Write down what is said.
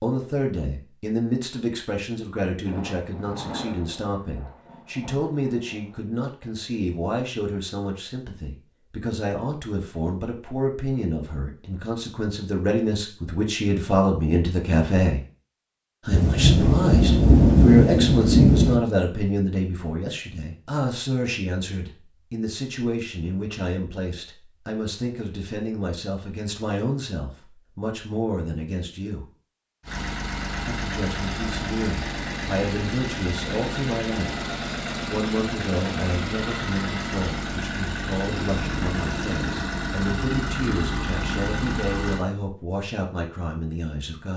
On the third day, in the midst of expressions of gratitude which I could not succeed in stopping, she told me that she could not conceive why I showed her so much sympathy, because I ought to have formed but a poor opinion of her in consequence of the readiness with which she had followed me into the café. "I am much surprised, for your Excellency was not of that opinion the day before yesterday." "Ah, sir," she answered, "in the situation in which I am placed, I must think of defending myself against my own self much more than against you. Let the judgment be severe. I have been virtuous all through my life. 1 month ago I have never committed a fault which could have called a blush upon my face, and the bitter tears which I shed every day will, I hope, wash out my crime in the eyes of God.